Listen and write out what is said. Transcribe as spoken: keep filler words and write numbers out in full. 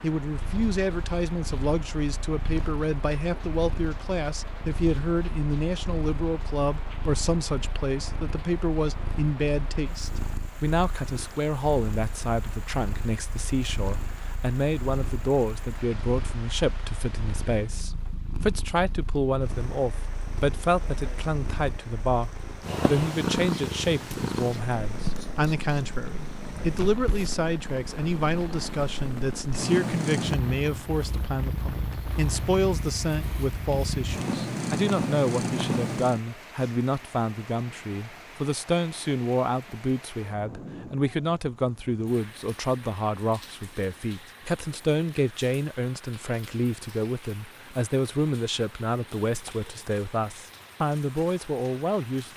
He would refuse advertisements of luxuries to a paper read by half the wealthier class if he had heard in the National Liberal Club or some such place that the paper was in bad taste. We now cut a square hole in that side of the trunk next the seashore, and made one of the doors that we had brought from the ship to fit in the space. Fritz tried to pull one of them off, but felt that it clung tight to the bar, though he could change its shape with his warm hands. On the contrary, it deliberately sidetracks any vital discussion that sincere conviction may have forced upon the public, and spoils the scent with false issues. I do not know what we should have done had we not found the gum tree, for the stones soon wore out the boots we had, and we could not have gone through the woods or trod the hard rocks with bare feet. Captain Stone gave Jane, Ernst and Frank leave to go with him, as there was room in the ship now that the Wests were to stay with us, and the boys were all well used